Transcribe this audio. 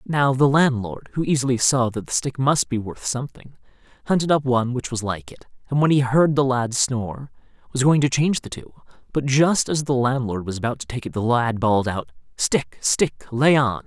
Now the landlord, who easily saw that the stick must be worth something, hunted up one which was like it, and when he heard the lad snore, was going to change the two. But just as the landlord was about to take it, the lad bawled out, "Stick, stick, lay on!"